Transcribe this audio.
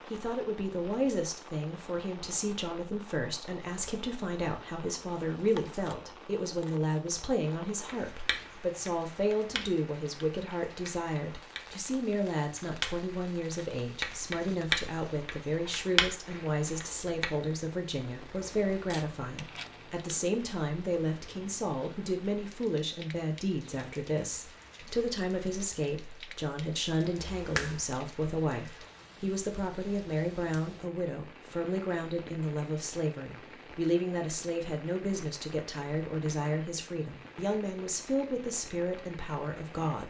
He thought it would be the wisest thing for him to see Jonathan first and ask him to find out how his father really felt. It was when the lad was playing on his harp. But Saul failed to do what his wicked heart desired. To see mere lads not 21 years of age, smart enough to outwit the very shrewdest and wisest slaveholders of Virginia, was very gratifying. At the same time, they left King Saul, who did many foolish and bad deeds after this. Till the time of his escape, John had shunned entangling himself with a wife. He was the property of Mary Brown, a widow, firmly grounded in the love of slavery, believing that a slave had no business to get tired or desire his freedom. The young man was filled with the spirit and power of God.